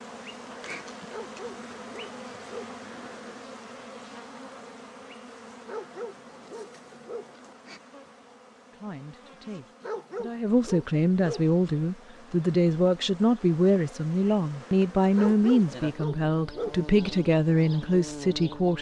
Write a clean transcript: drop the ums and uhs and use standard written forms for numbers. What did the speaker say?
Kind to take. But I have also claimed, as we all do, that the day's work should not be wearisomely long, need by no means be compelled to pig together in close city quarters.